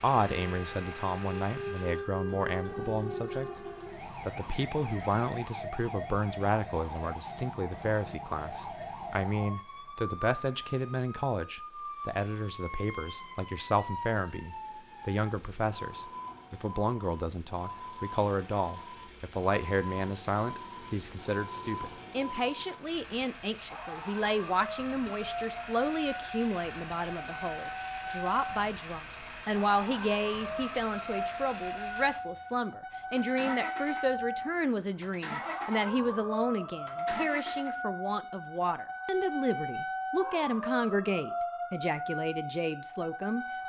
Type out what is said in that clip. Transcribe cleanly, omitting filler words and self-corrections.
"Odd," Amory said to Tom one night when they had grown more amicable on the subject, "that the people who violently disapprove of Burns' radicalism are distinctly the Pharisee class. I mean, they're the best educated men in college, the editors of the papers, like yourself and Ferrenby, the younger professors. If a blonde girl doesn't talk, we call her a doll. If a light-haired man is silent, he's considered stupid." Impatiently and anxiously, he lay watching the moisture slowly accumulate in the bottom of the hole, drop by drop. And while he gazed, he fell into a troubled, restless slumber, and dreamed that Crusoe's return was a dream, and that he was alone again, perishing for want of water. "Land of Liberty, look at 'em congregate!" ejaculated Jabe Slocum,